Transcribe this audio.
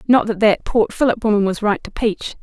Not that Port Phillip woman was right to peach.